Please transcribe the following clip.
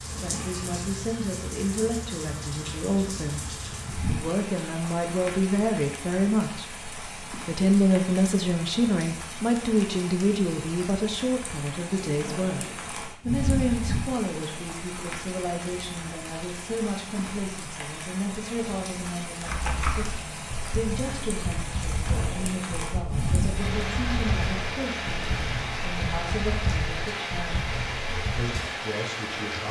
That is what he says of intellectual activity also. Work in them might well be varied very much. The tending of the necessary machinery might to each individual be but a short part of the day's work. The misery and squalor which we people of civilization bear with so much complacency is a necessary part of the mental system. The industrial temperature of the individual class was of the routine of a first in the house of the which